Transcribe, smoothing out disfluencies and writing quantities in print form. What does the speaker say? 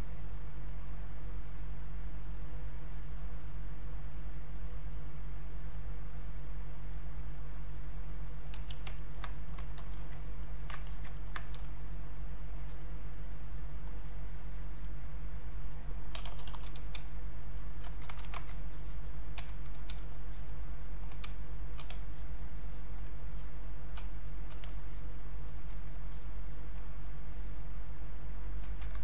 (no speech)